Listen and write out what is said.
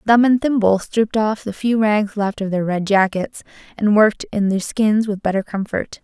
Thumb and Thimble stripped off the few rags left of their red jackets and worked in their skins with better comfort.